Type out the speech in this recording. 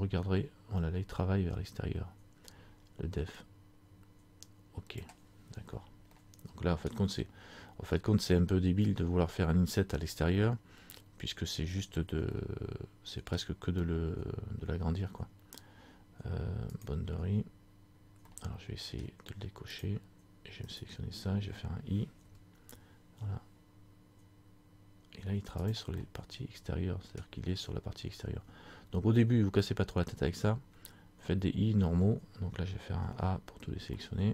regarderez, voilà, là il travaille vers l'extérieur. Le def. Ok, d'accord. Donc là, en fait, compte, c'est un peu débile de vouloir faire un inset à l'extérieur, puisque c'est juste c'est presque que de l'agrandir, quoi. Boundary. Alors je vais essayer de le décocher. Et je vais me sélectionner ça, et je vais faire un I. Voilà. Et là, il travaille sur les parties extérieures, c'est-à-dire qu'il est sur la partie extérieure. Donc au début, vous cassez pas trop la tête avec ça. Faites des I normaux. Donc là, je vais faire un A pour tous les sélectionner.